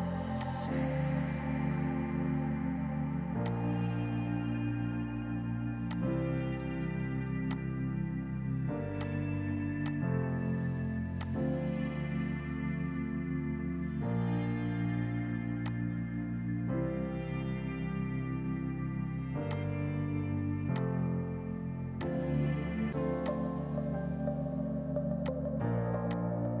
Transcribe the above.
(no speech)